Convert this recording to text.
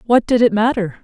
What did it matter?